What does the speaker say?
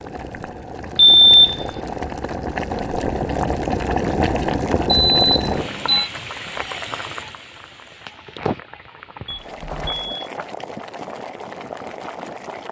(no speech)